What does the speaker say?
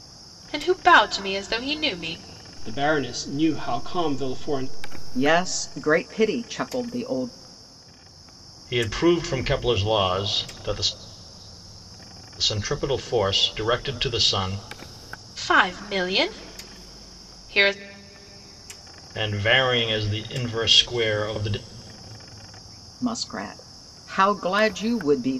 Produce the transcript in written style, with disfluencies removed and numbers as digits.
And who bowed to me as though he knew me?" The Baroness knew how calm Villefort... "Yes, a great pity," chuckled the old... He had proved from Kepler's laws that the centripetal force directed to the sun... 5 million? Here is... and varying as the inverse square of the... Muskrat, how glad you would be